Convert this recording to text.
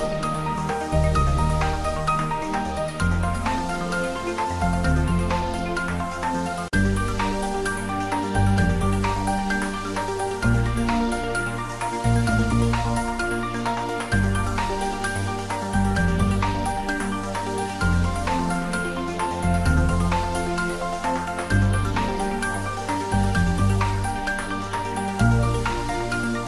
(no speech)